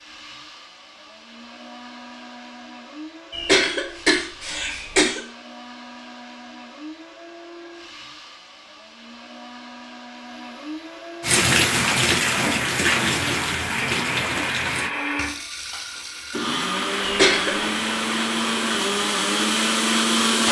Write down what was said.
(no speech)